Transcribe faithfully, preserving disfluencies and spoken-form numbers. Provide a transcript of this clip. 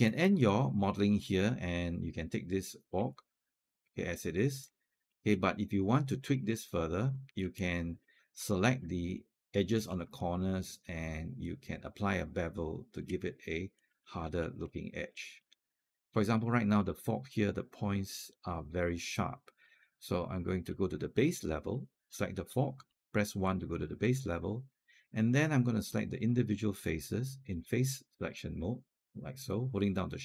You can end your modeling here and you can take this walk, okay, as it is. Okay, but if you want to tweak this further, you can select the edges on the corners and you can apply a bevel to give it a harder looking edge. For example, right now the fork here, the points are very sharp. So I'm going to go to the base level, select the fork, press one to go to the base level, and then I'm going to select the individual faces in face selection mode, like so, holding down the